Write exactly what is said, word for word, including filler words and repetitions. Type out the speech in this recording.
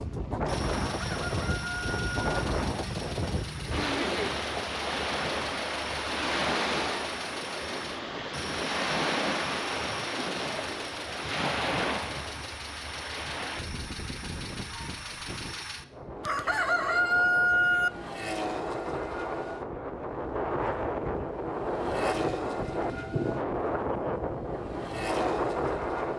(no speech)